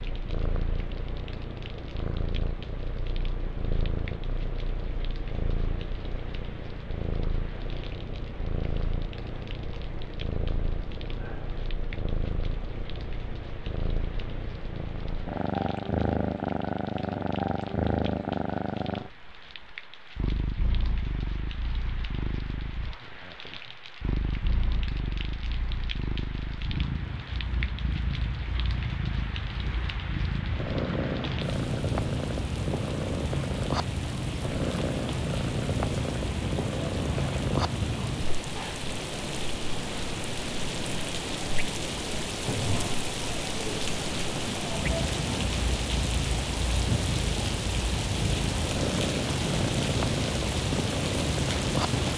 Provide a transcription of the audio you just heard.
(no speech)